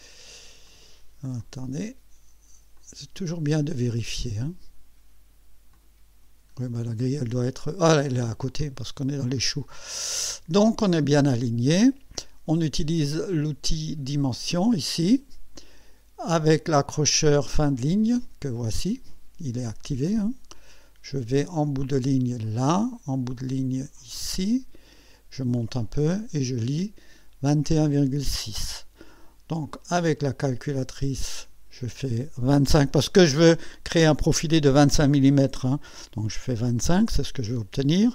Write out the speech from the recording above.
Attendez, c'est toujours bien de vérifier. Hein. Oui, ben la grille, elle doit être... Ah, elle est à côté, parce qu'on est dans les choux. Donc, on est bien aligné. On utilise l'outil Dimension, ici, avec l'accrocheur fin de ligne, que voici. Il est activé. Hein. Je vais en bout de ligne là, en bout de ligne ici. Je monte un peu et je lis 21,6. Donc, avec la calculatrice, je fais 25, parce que je veux créer un profilé de 25 mm. Hein. Donc, je fais 25, c'est ce que je veux obtenir.